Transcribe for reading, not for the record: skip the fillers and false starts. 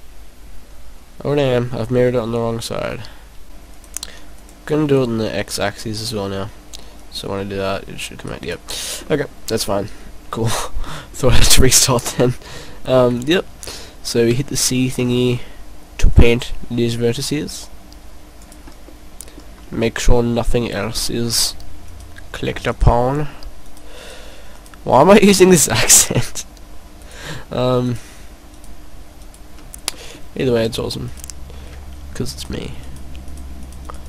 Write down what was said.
Oh damn, I've mirrored it on the wrong side. Gonna do it on the x-axis as well now. So when I do that, it should come out. Yep. Okay, that's fine. Cool. Thought I had to restart then. Yep. So we hit the C thingy to paint these vertices. Make sure nothing else is clicked upon. Why am I using this accent? Either way, it's awesome. Because it's me.